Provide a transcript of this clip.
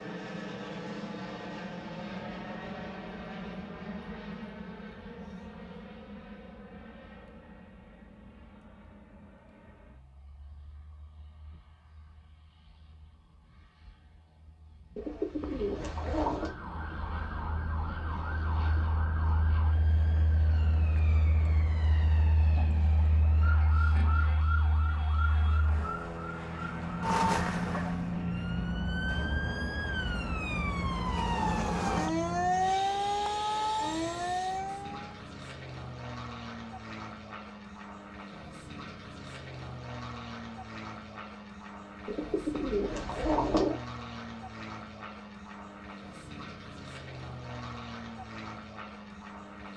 (no speech)